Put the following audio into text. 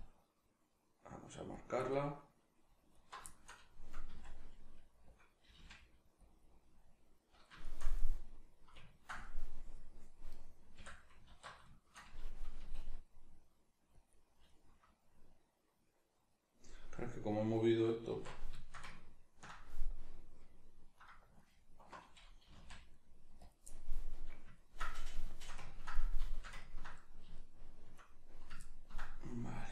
Vamos a marcarla. Es que como he movido esto, vale.